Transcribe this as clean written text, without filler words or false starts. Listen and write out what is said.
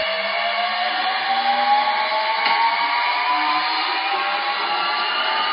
(no speech)